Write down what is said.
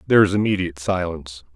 There is immediate silence.